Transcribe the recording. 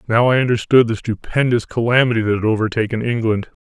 Now I understood the stupendous calamity that had overtaken England.